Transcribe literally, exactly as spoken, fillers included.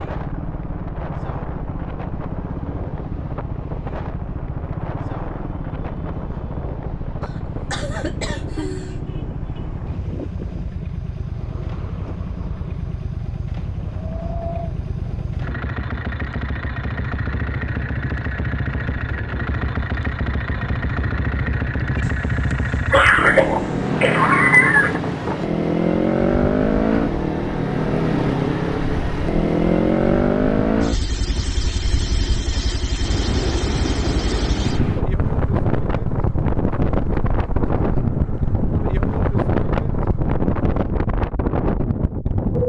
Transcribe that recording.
(no speech)